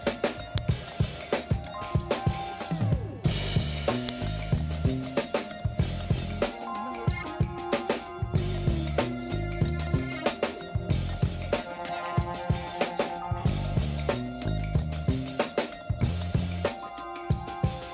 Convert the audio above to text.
(no speech)